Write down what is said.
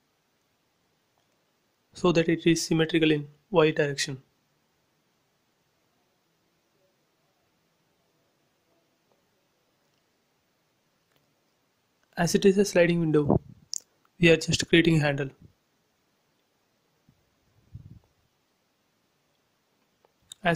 so that it is symmetrical in y direction. As it is a sliding window, we are just creating a handle.